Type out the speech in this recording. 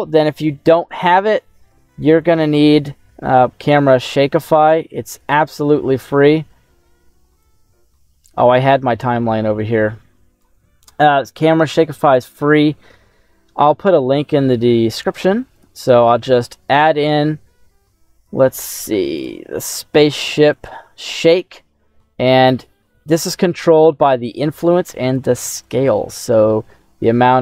Then if you don't have it, you're going to need Camera Shakeify. It's absolutely free. Oh, I had my timeline over here. Camera Shakeify is free. I'll put a link in the description. So I'll just add in, let's see, the spaceship shake. And this is controlled by the influence and the scale. So the amount